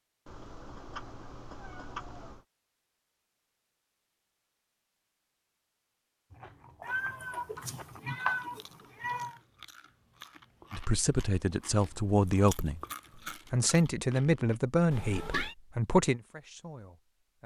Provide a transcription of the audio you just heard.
It precipitated itself toward the opening and sent it to the middle of the burn heap and put in fresh soil.